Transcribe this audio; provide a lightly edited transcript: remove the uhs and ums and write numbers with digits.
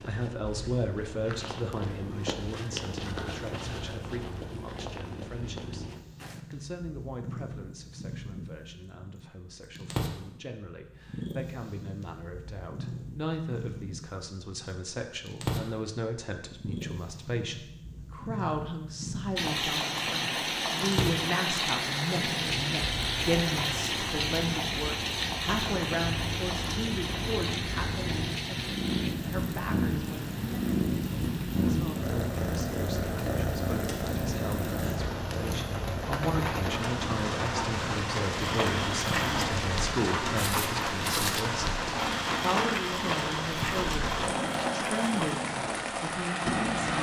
I have elsewhere referred to the highly emotional and sentimental traits which have frequently marked German friendships. Concerning the wide prevalence of sexual inversion and of homosexual feeling generally, there can be no manner of doubt. Neither of these cousins was homosexual, and there was no attempt at mutual masturbation. The crowd hung silent on the with mascots neck to neck, getting the splendid work. Halfway round the course, Julie Ford happened and her backers went. On one occasion, the child accidentally observed a boy who sat next to her at school and with his parents embracing. Following the other, her children trembled with the